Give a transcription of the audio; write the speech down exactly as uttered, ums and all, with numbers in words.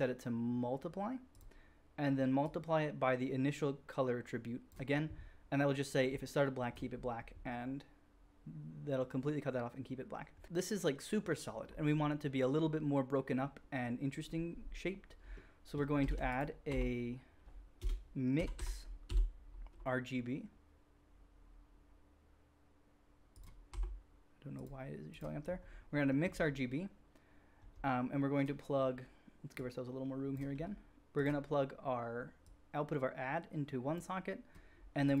set it to multiply, and then multiply it by the initial color attribute again, and that will just say if it started black, keep it black, and that'll completely cut that off and keep it black. This is like super solid, and we want it to be a little bit more broken up and interesting shaped. So we're going to add a mix R G B. I don't know why it isn't showing up there. We're going to mix R G B, um, and we're going to plug, let's give ourselves a little more room here again. We're going to plug our output of our add into one socket, and then